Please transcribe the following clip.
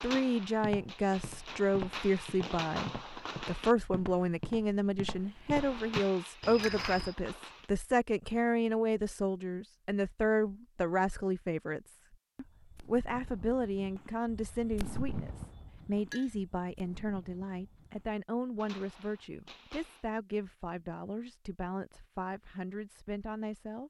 3 giant gusts drove fiercely by, the first one blowing the king and the magician head over heels over the precipice, the second carrying away the soldiers, and the third the rascally favorites, with affability and condescending sweetness, made easy by internal delight at thine own wondrous virtue. Didst thou give $5 to balance 500 spent on thyself?